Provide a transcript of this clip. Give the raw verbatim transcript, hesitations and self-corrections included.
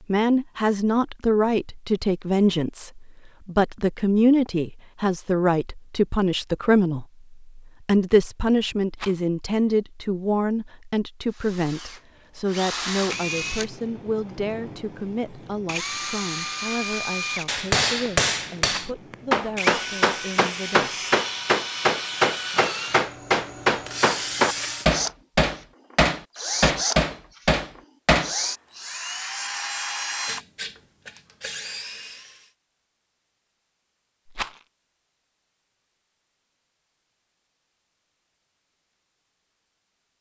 Man has not the right to take vengeance, but the community has the right to punish the criminal. And this punishment is intended to warn and to prevent, so that no other person will dare to commit a like crime. However, I shall take the risk and put the barricade in the dust.